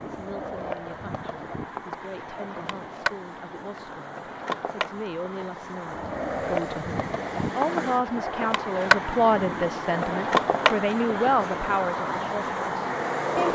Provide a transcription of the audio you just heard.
Milton manufacturer, his great tender heart scorned as it was scorned, said to me only last night, Walter. All the Gosnell's councillors applauded this sentiment, for they knew well the powers of the sorceress.